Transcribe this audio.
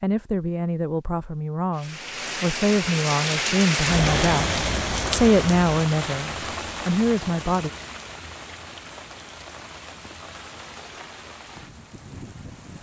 And if there be any that will proffer me wrong, or say of me wrong or sin behind my back, say it now or never, and here is my body.